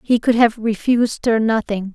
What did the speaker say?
He could have refused her nothing.